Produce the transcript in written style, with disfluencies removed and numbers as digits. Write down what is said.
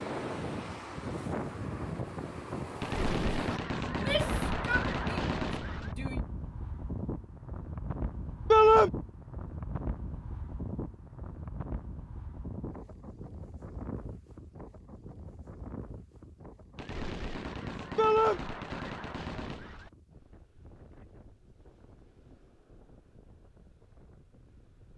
(no speech)